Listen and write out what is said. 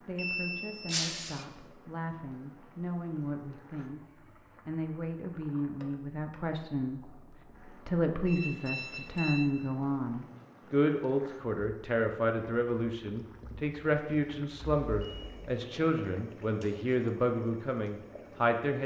They approach us and they stop, laughing, knowing what we think, and they wait obediently, without question, till it pleases us to turn and go on. Good old Scorder, terrified at the revolution, takes refuge in slumber, as children, when they hear the bugaboo coming, hide their heads